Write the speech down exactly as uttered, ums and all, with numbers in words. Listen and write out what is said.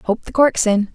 Hope the cork's in.